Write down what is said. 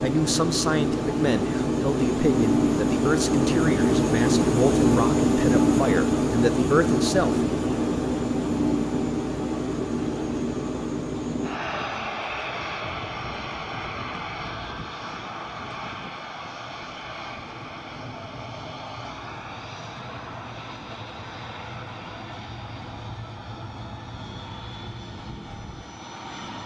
I knew some scientific men held the opinion that the Earth's interior is a massive molten rock and pent-up fire, and that the Earth itself